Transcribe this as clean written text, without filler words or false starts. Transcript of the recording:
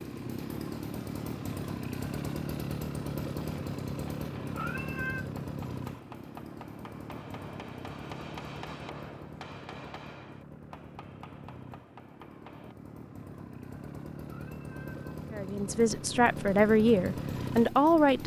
Visit Stratford every year, and all right